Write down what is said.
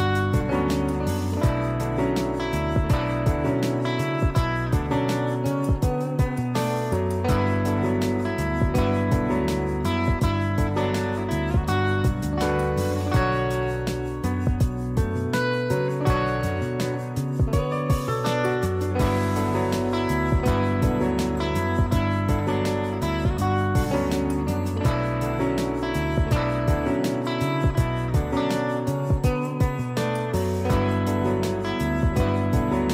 (no speech)